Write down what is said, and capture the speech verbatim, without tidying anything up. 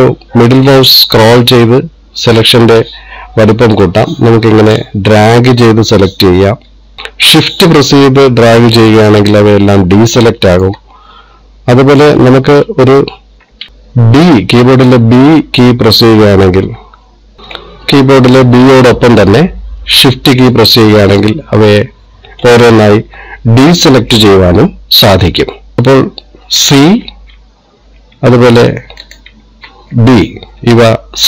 Middle mouse scroll ചെയ്ത് സെലക്ഷന്റെ വലിപ്പം കൂട്ടാം. നമുക്ക് ഇങ്ങനെ ഡ്രാഗ് ചെയ്ത് സെലക്ട് ചെയ്യാം. ഷിഫ്റ്റ് പ്രസ് ചെയ്ത് ഡ്രാഗ് ചെയ്യുകയാണെങ്കിൽ അവയെല്ലാം ഡീസെലക്ട് ആകും. അതുപോലെ നമുക്ക് ഒരു ബി കീബോർഡിലെ ബി കീ പ്രസ് ചെയ്യുകയാണെങ്കിൽ കീബോർഡിലെ ബിയോടൊപ്പം തന്നെ ഷിഫ്റ്റ് കീ പ്രസ് ചെയ്യുകയാണെങ്കിൽ അവയെ ഓരോന്നായി ഡീസെലക്ട് ചെയ്യുവാനും സാധിക്കും. അപ്പോൾ സി അതുപോലെ ബി ഇവ